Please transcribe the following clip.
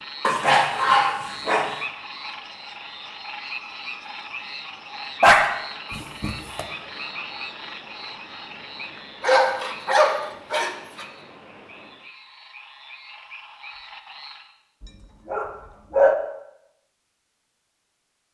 (no speech)